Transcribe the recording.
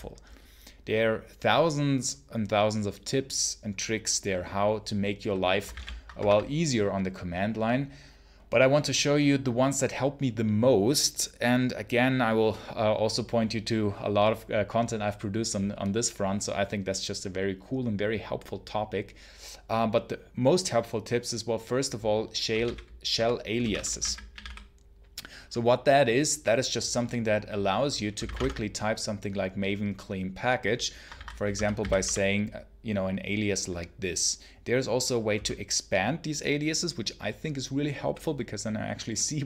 helpful. There are thousands and thousands of tips and tricks there how to make your life easier on the command line. But I want to show you the ones that help me the most. And again, I will also point you to a lot of content I've produced on this front. So I think that's just a very cool and very helpful topic. But the most helpful tips is, well, first of all, shell aliases. So what that is just something that allows you to quickly type something like Maven clean package, for example, by saying, an alias like this. There's also a way to expand these aliases, which I think is really helpful, because then I actually see